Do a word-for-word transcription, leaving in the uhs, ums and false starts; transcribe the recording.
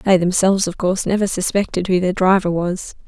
They themselves, of course, never suspected who their driver was.